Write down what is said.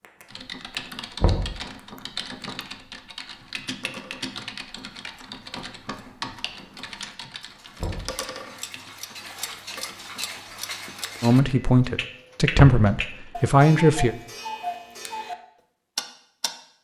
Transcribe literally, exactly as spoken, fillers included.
The moment he pointed. Tick temperament. If I interfere.